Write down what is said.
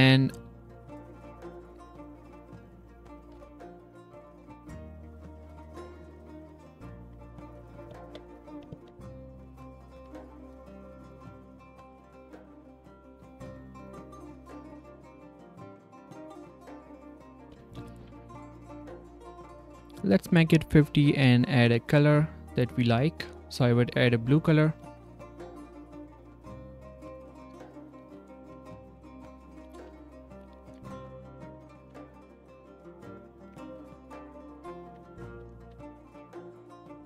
And let's make it 50 and add a color that we like. So I would add a blue color.